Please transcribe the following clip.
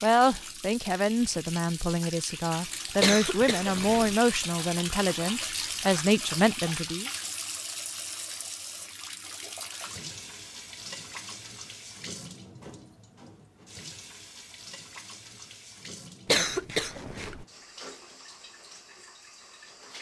Well, thank heaven, said the man pulling at his cigar, that most women are more emotional than intelligent, as nature meant them to be.